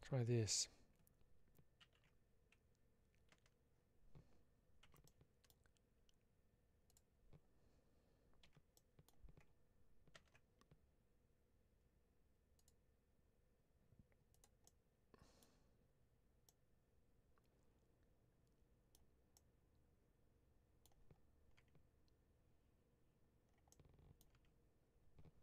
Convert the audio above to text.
Try this.